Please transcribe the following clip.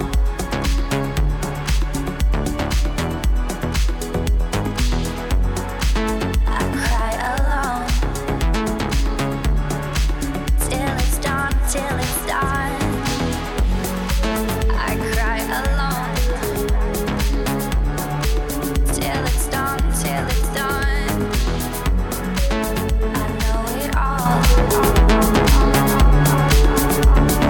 (no speech)